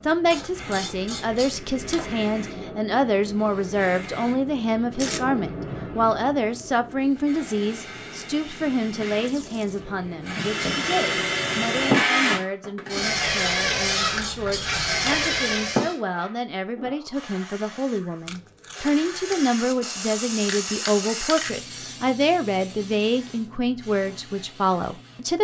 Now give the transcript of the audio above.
Some begged his blessing, others kissed his hand, and others, more reserved, only the hem of his garment, while others, suffering from disease, stooped for him to lay his hands upon them, which he did, muttering some words in form of prayer, and, in short, counterfeiting so well that everybody took him for the holy woman. Turning to the number which designated the oval portrait, I there read the vague and quaint words which follow: "To the